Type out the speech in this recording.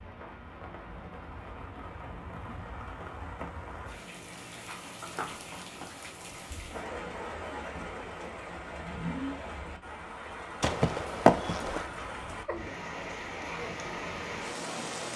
(no speech)